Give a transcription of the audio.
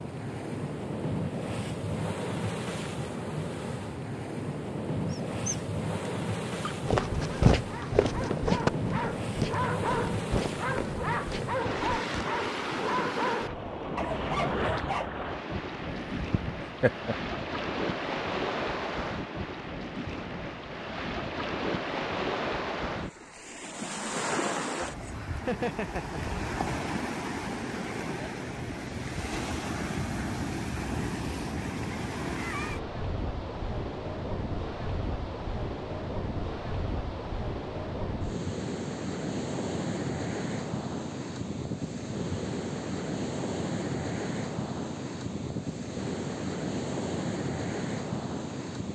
(no speech)